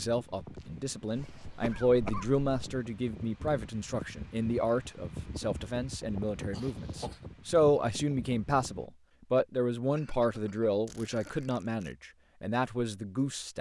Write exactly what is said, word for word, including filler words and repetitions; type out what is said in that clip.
myself up in discipline, I employed the drill master to give me private instruction in the art of self-defense and military movements. So I soon became passable, but there was one part of the drill which I could not manage, and that was the goose step.